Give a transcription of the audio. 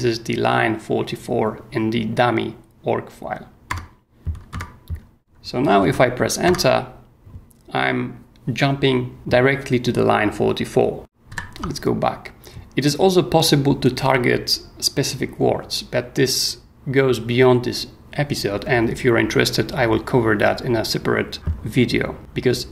This is the line 44 in the dummy org file. So now if I press enter, I'm jumping directly to the line 44. Let's go back. It is also possible to target specific words, but this goes beyond this episode, and if you're interested, I will cover that in a separate video, because